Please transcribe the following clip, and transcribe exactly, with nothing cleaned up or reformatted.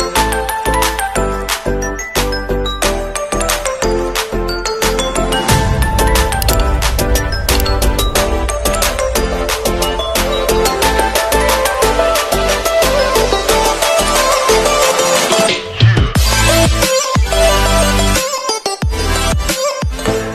(no speech)